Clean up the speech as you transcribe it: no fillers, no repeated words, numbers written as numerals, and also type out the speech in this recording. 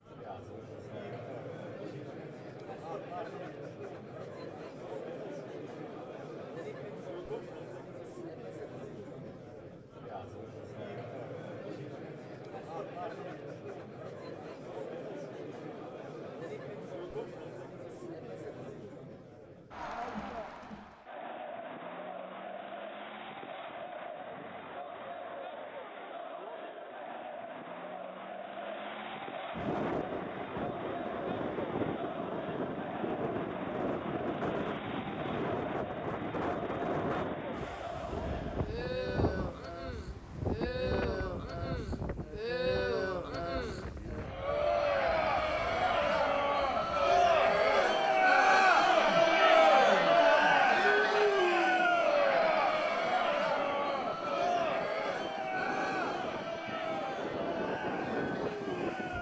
(no speech)